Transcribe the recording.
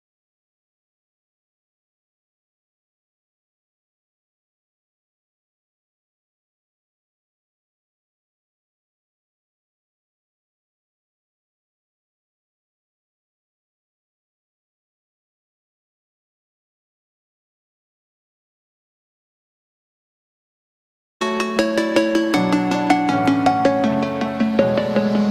(no speech)